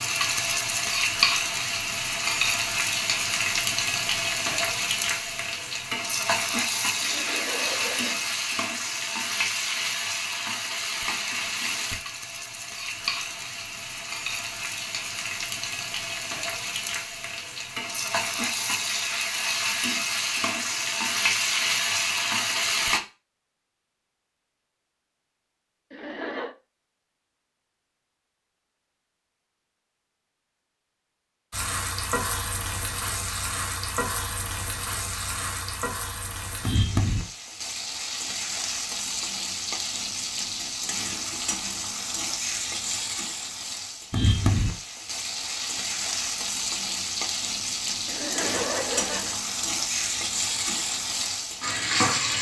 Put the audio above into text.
(no speech)